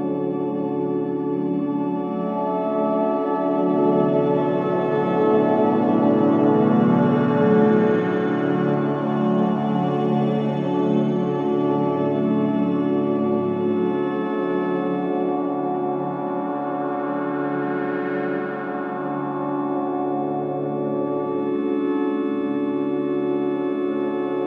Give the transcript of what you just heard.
(no speech)